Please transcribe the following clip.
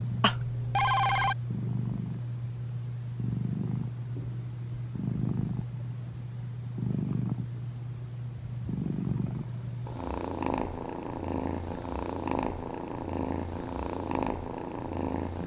(no speech)